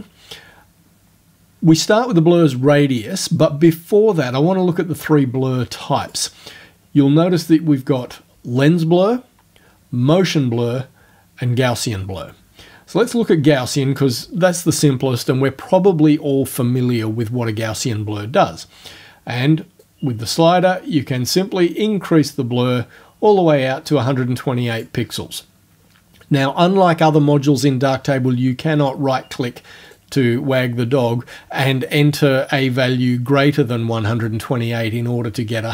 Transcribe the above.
We start with the blur's radius, but before that I want to look at the three blur types. You'll notice that we've got lens blur, motion blur, and Gaussian blur. So let's look at Gaussian because that's the simplest and we're probably all familiar with what a Gaussian blur does. And with the slider, you can simply increase the blur all the way out to 128 pixels. Now, unlike other modules in Darktable, you cannot right-click to wag the dog and enter a value greater than 128 in order to get a